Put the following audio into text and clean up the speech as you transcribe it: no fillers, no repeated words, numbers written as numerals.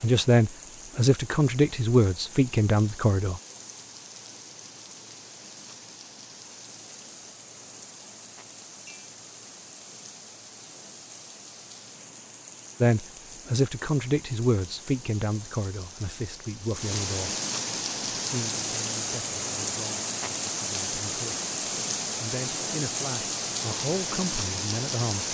and just then, as if to contradict his words, feet came down the corridor. Then, as if to contradict his words, feet came down the corridor, and a fist beat roughly on the door. And then, in a flash, a whole company of men at arms